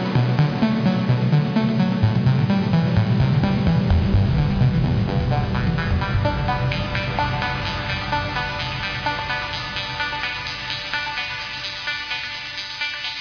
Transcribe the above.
(no speech)